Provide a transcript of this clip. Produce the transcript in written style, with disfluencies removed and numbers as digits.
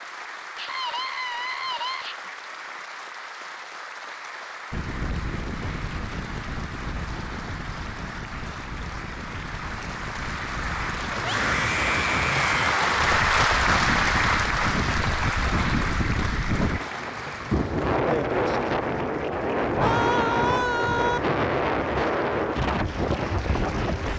(no speech)